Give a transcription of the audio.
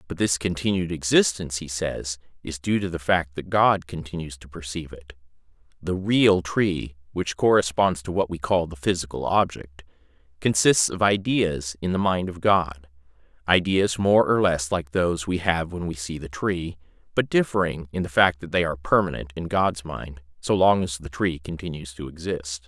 But this continued existence, he says, is due to the fact that God continues to perceive it. The real tree, which corresponds to what we call the physical object, consists of ideas in the mind of God, ideas more or less like those we have when we see the tree, but differing in the fact that they are permanent in God's mind, so long as the tree continues to exist.